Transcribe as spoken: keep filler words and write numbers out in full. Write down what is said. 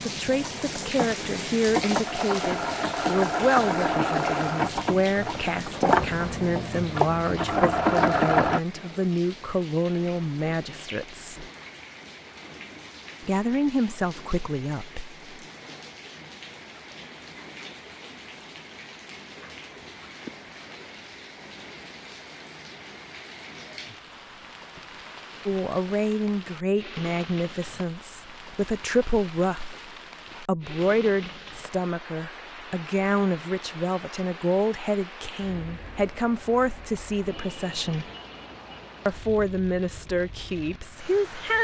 The traits of character here indicated were well represented in the square cast of countenance and large physical development of the new colonial magistrates. Gathering himself quickly up, arrayed in great magnificence, with a triple ruff, a broidered stomacher, a gown of rich velvet, and a gold-headed cane, had come forth to see the procession. Before the minister keeps his hand